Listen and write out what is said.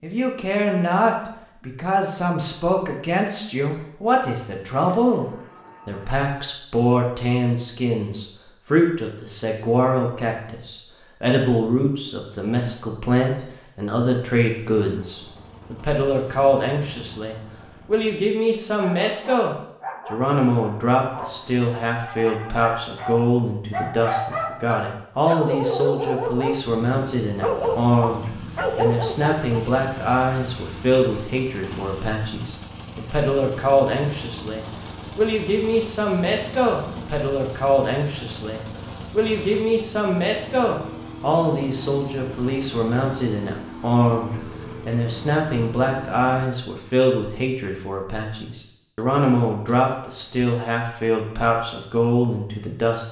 If you care not, because some spoke against you, what is the trouble? Their packs bore tanned skins, fruit of the saguaro cactus, edible roots of the mescal plant, and other trade goods. The peddler called anxiously, "Will you give me some mescal?" Geronimo dropped the still half-filled pouch of gold into the dust and forgot it. All these soldier police were mounted and armed, and their snapping black eyes were filled with hatred for Apaches. The peddler called anxiously, "Will you give me some mescal?" The peddler called anxiously, "Will you give me some mescal?" All these soldier police were mounted and armed, and their snapping black eyes were filled with hatred for Apaches. Geronimo dropped the still half-filled pouch of gold into the dust